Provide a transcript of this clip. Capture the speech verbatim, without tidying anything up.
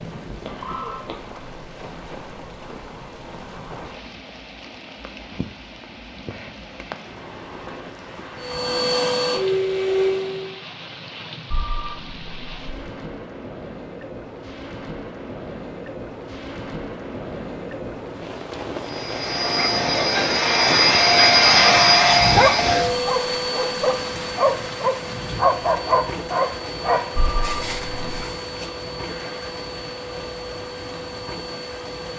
(no speech)